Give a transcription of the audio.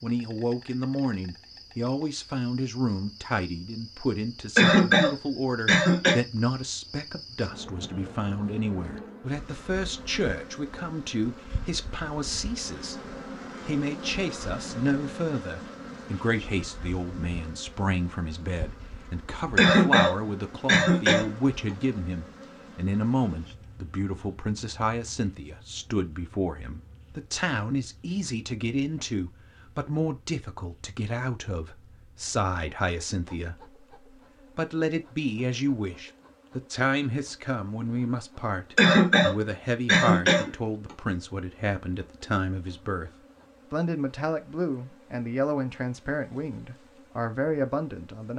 When he awoke in the morning, he always found his room tidied and put into such beautiful order that not a speck of dust was to be found anywhere. But at the first church we come to, his power ceases. He may chase us no further. In great haste the old man sprang from his bed and covered the flower with the cloth the old witch had given him, and in a moment the beautiful Princess Hyacinthia stood before him. The town is easy to get into, but more difficult to get out of, sighed Hyacinthia. But let it be as you wish. The time has come when we must part. And with a heavy heart he told the prince what had happened at the time of his birth. Splendid metallic blue and the yellow and transparent winged are very abundant on the